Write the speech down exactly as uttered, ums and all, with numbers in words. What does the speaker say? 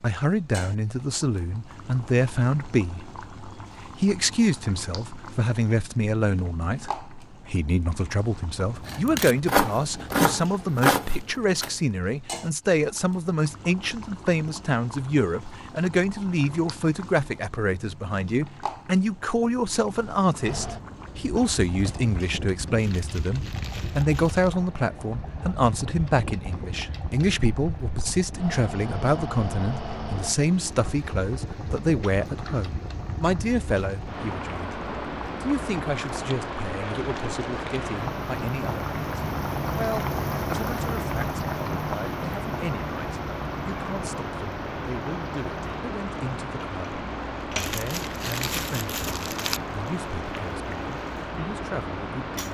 I hurried down into the saloon and there found B. He excused himself for having left me alone all night. He need not have troubled himself. You are going to pass through some of the most picturesque scenery and stay at some of the most ancient and famous towns of Europe, and are going to leave your photographic apparatus behind you, and you call yourself an artist? He also used English to explain this to them, and they got out on the platform and answered him back in English. English people will persist in travelling about the continent in the same stuffy clothes that they wear at home. My dear fellow, he rejoined, do you think I should suggest paying if it were possible to get in by any other means? Well, as a matter of fact, I replied, they haven't any right. You can't stop them. They will do it. They went into the club. And there I met a friend of mine, a newspaper correspondent, who has travelled a good deal